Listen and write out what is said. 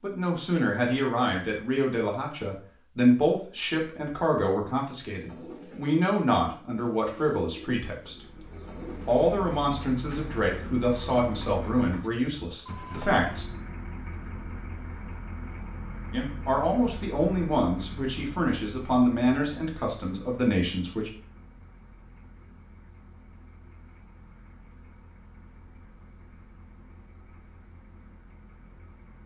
But no sooner had he arrived at Rio de la Hacha than both ship and cargo were confiscated, we know not under what frivolous pretext. All the remonstrances of Drake, who thus saw himself ruined, were useless. The facts are almost the only ones which he furnishes upon the manners and customs of the nations which